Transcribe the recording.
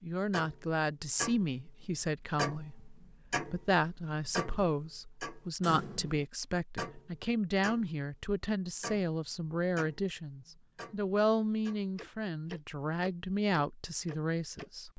"You're not glad to see me," he said calmly, "but that, I suppose, was not to be expected. I came down here to attend a sale of some rare editions, and a well meaning friend dragged me out to see the races.